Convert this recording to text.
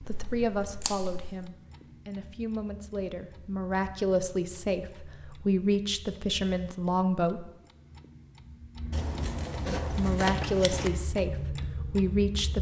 The three of us followed him, and a few moments later, miraculously safe, we reached the fisherman's longboat. Miraculously safe, we reached the